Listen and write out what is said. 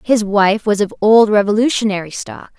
His wife was of old revolutionary stock.